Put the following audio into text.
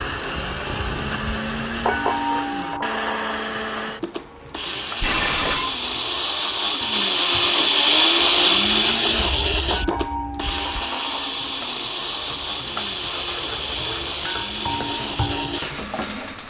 (no speech)